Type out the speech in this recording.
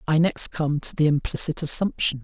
I next come to the implicit assumption.